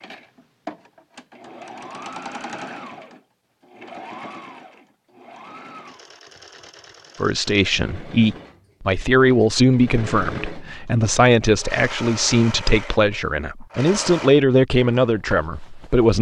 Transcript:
First station, E. My theory will soon be confirmed, and the scientist actually seemed to take pleasure in it. An instant later there came another tremor, but it was